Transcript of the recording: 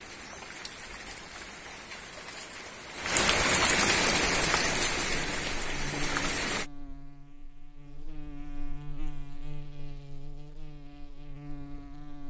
(no speech)